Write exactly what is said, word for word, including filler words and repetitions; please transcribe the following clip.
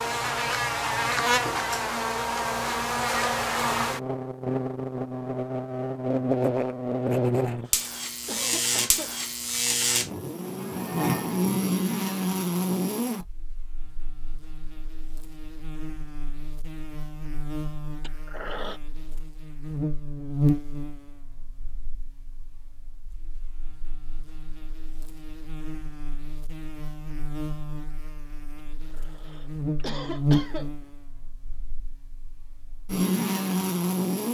(no speech)